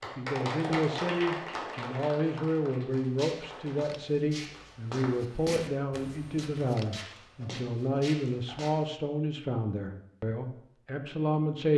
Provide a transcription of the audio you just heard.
You go into a city, and all Israel will bring ropes to that city, and we will pull it down into the valley until not even a small stone is found there. Well, Absalom would say